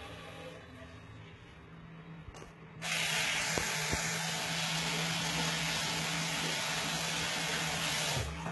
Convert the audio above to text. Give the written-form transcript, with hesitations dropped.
(no speech)